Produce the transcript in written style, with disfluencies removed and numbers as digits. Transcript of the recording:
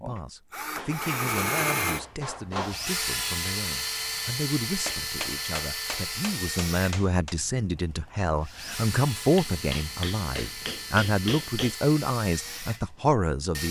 pass, thinking of a man whose destiny was different from their own. And they would whisper to each other that he was the man who had descended into hell and come forth again alive, and had looked with his own eyes at the horrors of the